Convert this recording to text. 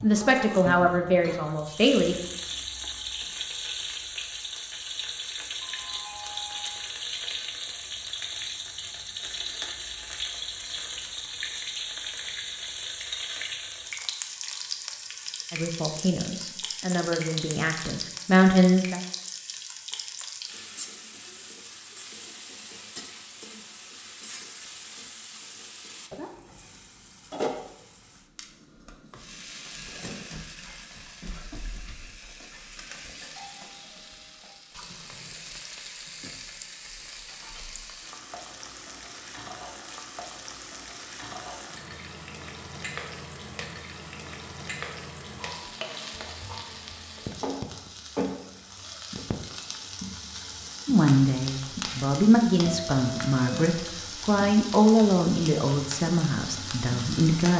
The spectacle, however, varies almost daily. With volcanoes, a number of them being active. Mountains. One day, Bobby McGinnis found Margaret crying all alone in the old summer house down in the garden.